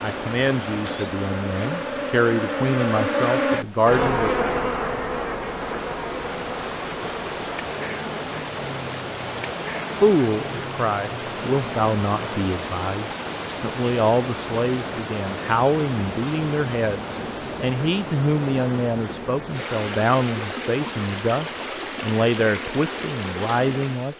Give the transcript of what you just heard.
I command you, said the young man, to carry the queen and myself to the garden where... Fool, he cried, wilt thou not be advised? Instantly all the slaves began howling and beating their heads, and he to whom the young man had spoken fell down with his face in the dust, and lay there twisting and writhing like